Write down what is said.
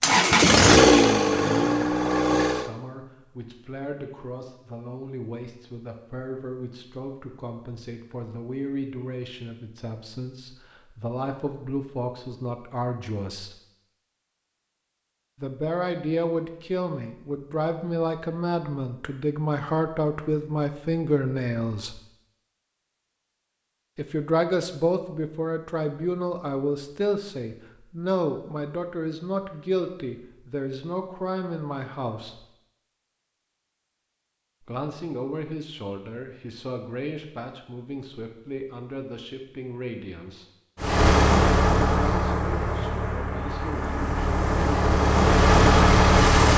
Summer, which flared across the lonely wastes with a fervor which strove to compensate for the weary duration of its absence, the life of Blue Fox was not arduous. The bare idea would kill me, would drive me like a madman to dig my heart out with my finger nails. If you drag us both before a tribunal, I will still say, no, my daughter is not guilty, there is no crime in my house. Glancing over his shoulder, he saw a grayish patch moving swiftly under the shifting radiance.